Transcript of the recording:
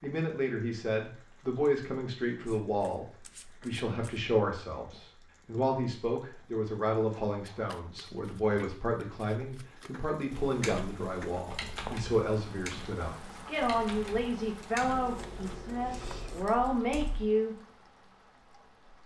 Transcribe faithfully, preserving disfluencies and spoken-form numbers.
A minute later he said, "The boy is coming straight for the wall. We shall have to show ourselves." And while he spoke, there was a rattle of falling stones, where the boy was partly climbing and partly pulling down the dry wall. And so Elzevir stood up. "Get on, you lazy fellow," he said, "or I'll make you."